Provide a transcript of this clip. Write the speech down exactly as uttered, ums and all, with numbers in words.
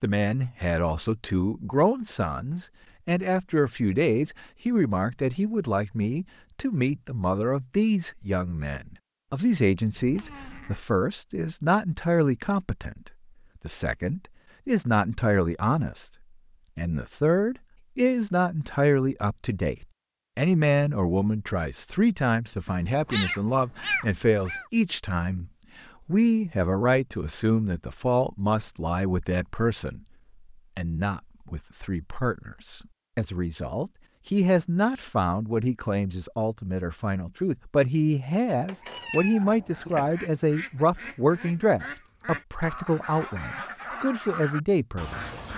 The man had also two grown sons, and after a few days he remarked that he would like me to meet the mother of these young men. Of these agencies, the first is not entirely competent, the second is not entirely honest, and the third is not entirely up to date. Any man or woman tries three times to find happiness in love and fails each time, we have a right to assume that the fault must lie with that person, and not with the three partners. As a result, he has not found what he claims is ultimate or final truth, but he has what he might describe as a rough working draft, a practical outline, good for everyday purposes.